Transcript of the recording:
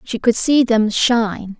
She could see them shine.